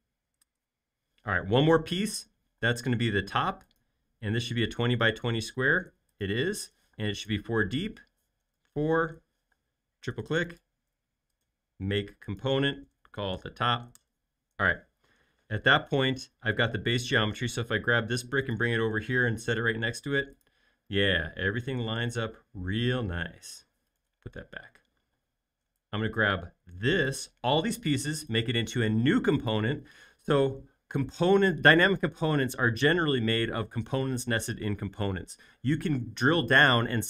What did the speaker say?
All right, one more piece. That's going to be the top, and this should be a 20 by 20 square. It is, and it should be 4 deep. 4, triple click, make component, call it the top. All right, at that point, I've got the base geometry, so if I grab this brick and bring it over here and set it right next to it, yeah, everything lines up real nice. Put that back. I'm going to grab this, all these pieces, make it into a new component. So dynamic components are generally made of components nested in components. You can drill down and